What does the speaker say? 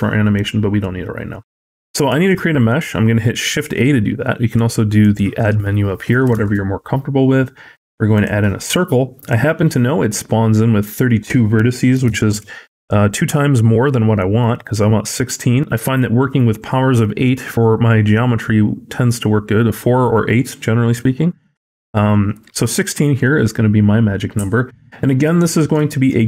for our animation, but we don't need it right now. So I need to create a mesh. I'm going to hit Shift-A to do that. You can also do the add menu up here, whatever you're more comfortable with. We're going to add in a circle. I happen to know it spawns in with 32 vertices, which is 2 times more than what I want, because I want 16. I find that working with powers of 8 for my geometry tends to work good, a 4 or 8, generally speaking. So 16 here is going to be my magic number. And again, this is going to be a